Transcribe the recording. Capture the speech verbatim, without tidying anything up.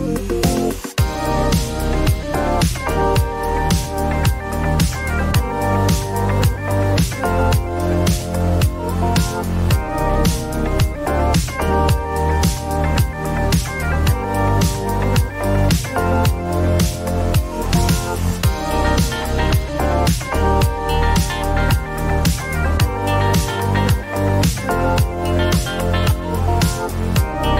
(no speech)